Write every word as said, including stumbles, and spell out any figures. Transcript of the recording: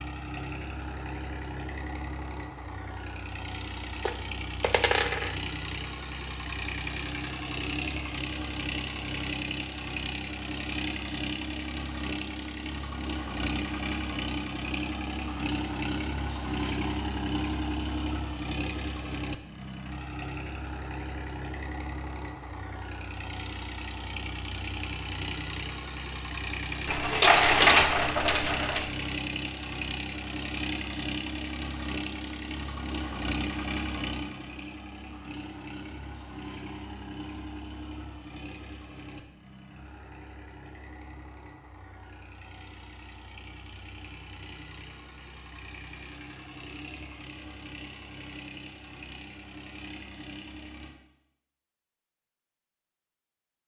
(no speech)